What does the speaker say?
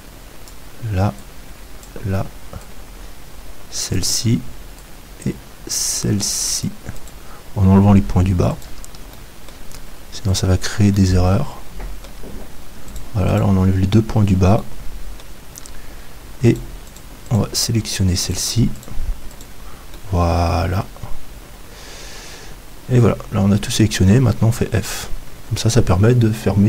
là, là, celle-ci et celle-ci, en enlevant les points du bas, sinon ça va créer des erreurs. Voilà, là on enlève les 2 points du bas et on va sélectionner celle-ci. Voilà, et voilà, là on a tout sélectionné. Maintenant on fait F, comme ça permet de fermer